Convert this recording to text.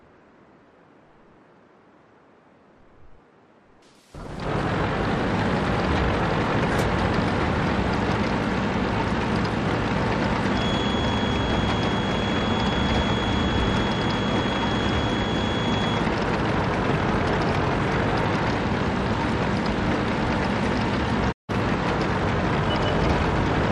(no speech)